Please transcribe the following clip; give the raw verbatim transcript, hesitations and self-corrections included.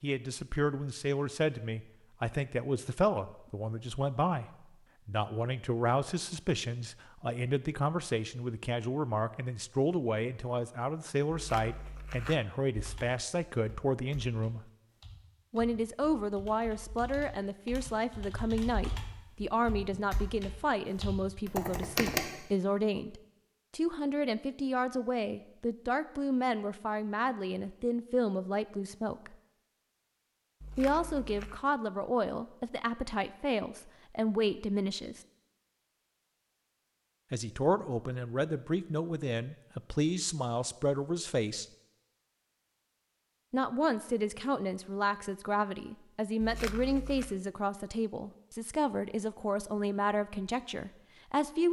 He had disappeared when the sailor said to me, "I think that was the fellow, the one that just went by." Not wanting to arouse his suspicions, I ended the conversation with a casual remark and then strolled away until I was out of the sailor's sight, and then hurried as fast as I could toward the engine room. When it is over the wire splutter and the fierce life of the coming night, the army does not begin to fight until most people go to sleep. It is ordained. Two hundred and fifty yards away, the dark blue men were firing madly in a thin film of light blue smoke. We also give cod liver oil if the appetite fails and weight diminishes. As he tore it open and read the brief note within, a pleased smile spread over his face. Not once did his countenance relax its gravity as he met the grinning faces across the table. Discovered is of course only a matter of conjecture, as few